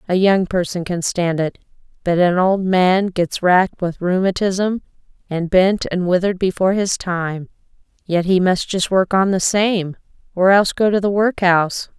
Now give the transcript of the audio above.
a young person can stand it, but an old man gets racked with rheumatism and bent and withered before his time. Yet he must just work on the same, or else go to the workhouse.